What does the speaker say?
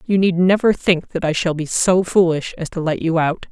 You need never think that I shall be so foolish as to let you out.